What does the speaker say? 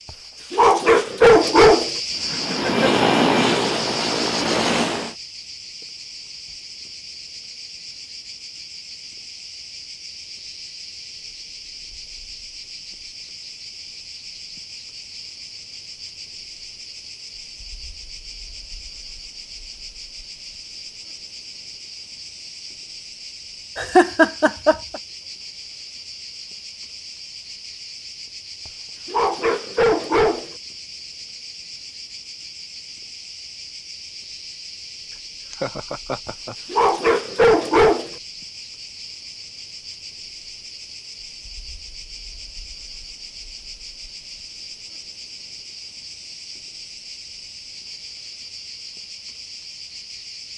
(no speech)